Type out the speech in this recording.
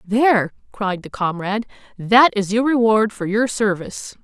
"There!" cried the comrade. "That is your reward for your service."